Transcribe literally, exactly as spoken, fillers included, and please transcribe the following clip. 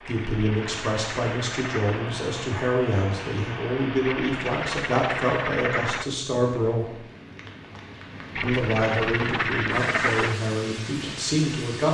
The opinion expressed by Mister Jones as to Harry Annesley had only been a reflex of that felt by Augustus Scarborough, and the rivalry between that boy and Harry, which it seemed to Augustus